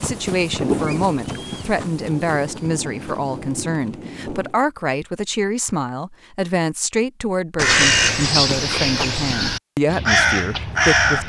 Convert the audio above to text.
The situation for a moment threatened embarrassed misery for all concerned, but Arkwright, with a cheery smile, advanced straight toward Bertrand and held out a friendly hand. The atmosphere, thick with